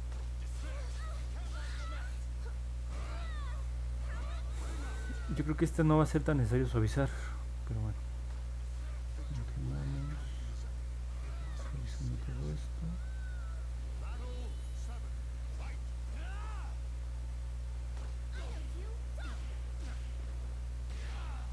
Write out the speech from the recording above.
Yo creo que este no va a ser tan necesario suavizar, pero bueno. Suavizando todo esto.